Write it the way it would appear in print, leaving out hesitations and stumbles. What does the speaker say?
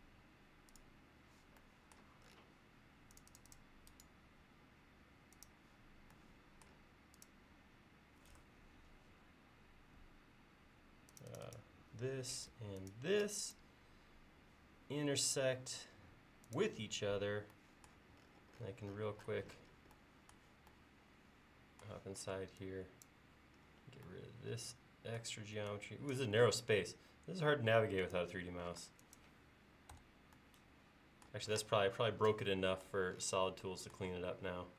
This and this intersect with each other. And I can real quick hop inside here, get rid of this extra geometry. Ooh, this is a narrow space. This is hard to navigate without a 3D mouse. Actually, that's probably broke it enough for Solid Tools to clean it up now.